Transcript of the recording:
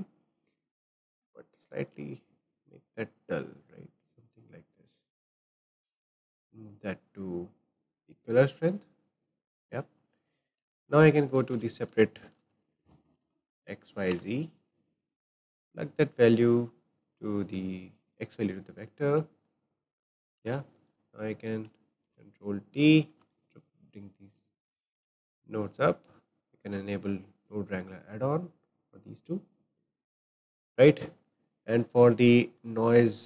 but slightly make that dull, right? Something like this. Move that to the color strength. Yep. Now I can go to the separate XYZ, plug that value to the X value to the vector. Yeah. Now I can Control T to bring these nodes up. You can enable Node Wrangler add-on for these two, right? And for the noise